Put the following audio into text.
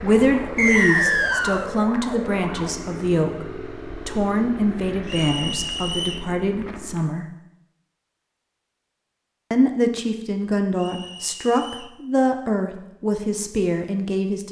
Withered leaves still clung to the branches of the oak, torn and faded banners of the departed summer. Then the chieftain Gundor struck the earth with his spear and gave his